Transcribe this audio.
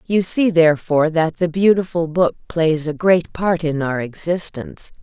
You see, therefore, that the beautiful book plays a great part in our existence.